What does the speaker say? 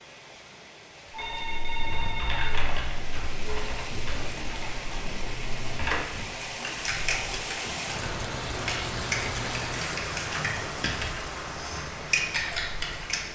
(no speech)